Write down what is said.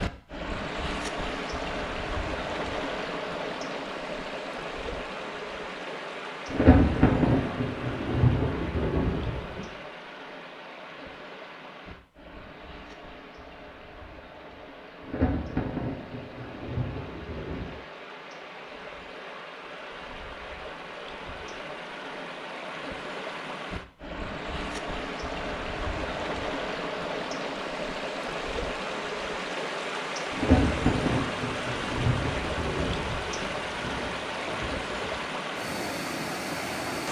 (no speech)